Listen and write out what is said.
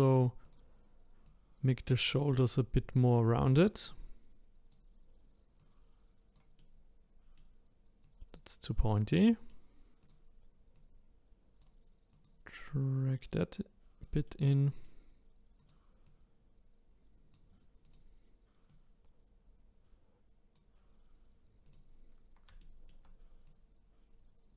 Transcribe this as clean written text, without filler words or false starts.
So make the shoulders a bit more rounded. That's too pointy. Drag that a bit in.